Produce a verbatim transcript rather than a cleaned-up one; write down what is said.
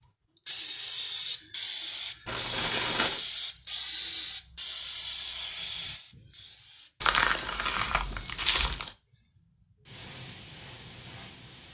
(no speech)